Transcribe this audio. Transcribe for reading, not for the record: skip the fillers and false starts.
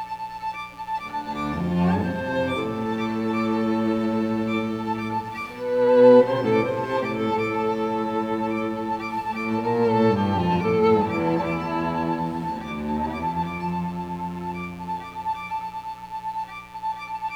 (no speech)